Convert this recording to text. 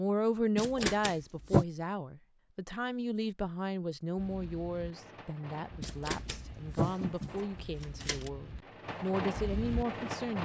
Moreover, no one dies before his hour. The time you leave behind was no more yours than that was lapsed and gone before you came into the world, nor does it any more concern